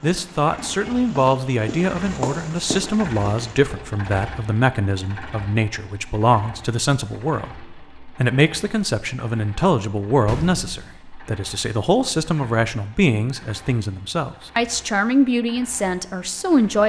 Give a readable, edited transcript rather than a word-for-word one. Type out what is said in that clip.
This thought certainly involves the idea of an order and a system of laws different from that of the mechanism of nature which belongs to the sensible world, and it makes the conception of an intelligible world necessary. That is to say, the whole system of rational beings as things in themselves. Its charming beauty and scent are so enjoyable